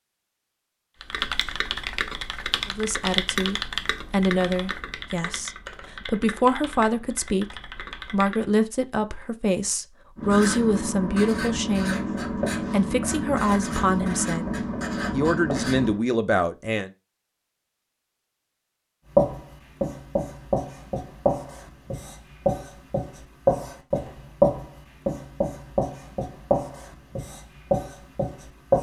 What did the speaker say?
attitude, and another yes. But before her father could speak, Margaret lifted up her face, rosy with some beautiful shame, and fixing her eyes upon him said, He ordered his men to wheel about, and...